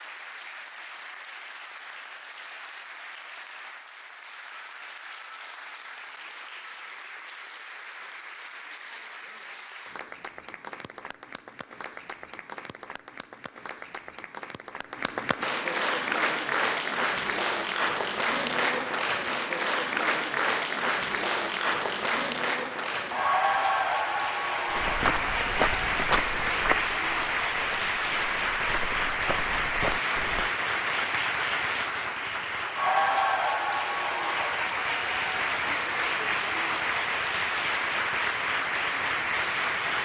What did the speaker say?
(no speech)